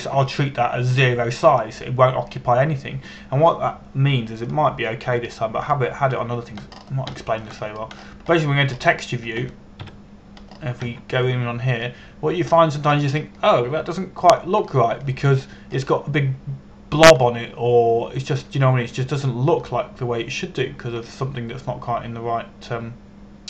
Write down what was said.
I'll treat that as 0 size. It won't occupy anything. And what that means is it might be okay this time, but I had it on other things. I'm not explaining this very well. Basically, we're going to texture view. If we go in on here, what you find sometimes you think, oh, that doesn't quite look right because it's got a big blob on it, or it's just, you know what I mean, it just doesn't look like the way it should do because of something that's not quite in the right